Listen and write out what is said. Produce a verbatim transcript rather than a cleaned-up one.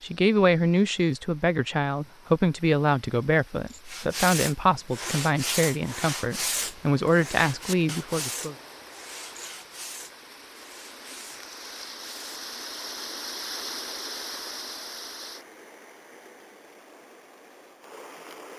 She gave away her new shoes to a beggar child, hoping to be allowed to go barefoot, but found it impossible to combine charity and comfort, and was ordered to ask leave before the closing.